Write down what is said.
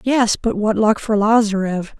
Yes, but what luck for Lazarev.